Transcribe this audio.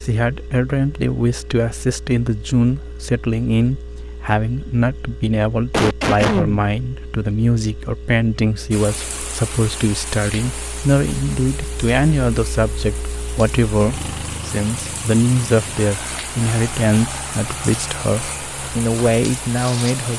She had ardently wished to assist in the June settling in, having not been able to apply her mind to the music or painting she was supposed to study, nor indeed to any other subject whatever, since the news of their inheritance had reached her in a way it now made her